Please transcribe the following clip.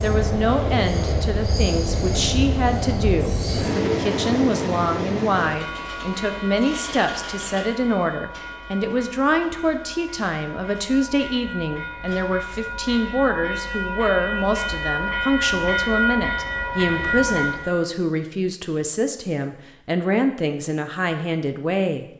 There was no end to the things which she had to do, for the kitchen was long and wide, and took many steps to set it in order, and it was drawing toward tea time of a Tuesday evening, and there were 15 boarders who were, most of them, punctual to a minute. He imprisoned those who refused to assist him, and ran things in a high-handed way.